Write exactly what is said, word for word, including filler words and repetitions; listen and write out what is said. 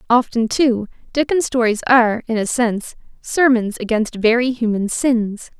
Often, too, Dickens' stories are, in a sense, sermons against very human sins.